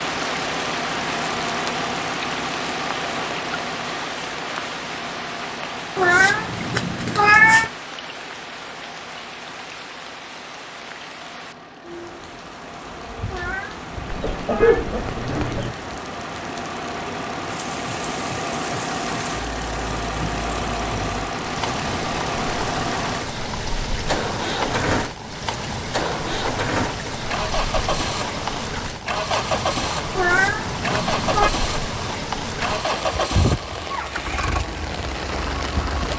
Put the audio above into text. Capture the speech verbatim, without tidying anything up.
(no speech)